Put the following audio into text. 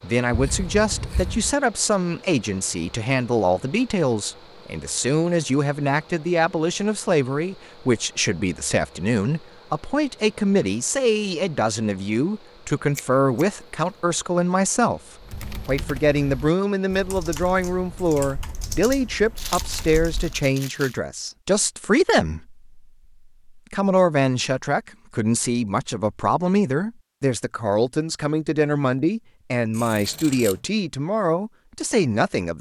then I would suggest that you set up some agency to handle all the details. And as soon as you have enacted the abolition of slavery, which should be this afternoon, appoint a committee, say a dozen of you, to confer with Count Erskine and myself. Quite forgetting the broom in the middle of the drawing room floor, Billy tripped upstairs to change her dress. Just free them. Commodore Van Schatrack couldn't see much of a problem either. There's the Carltons coming to dinner Monday, and my Studio Tea tomorrow, to say nothing of